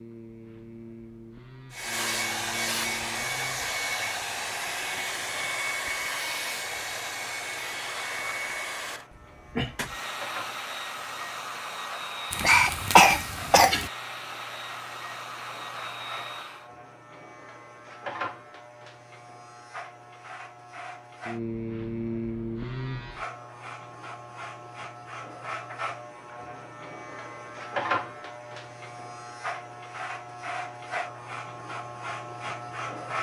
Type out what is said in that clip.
(no speech)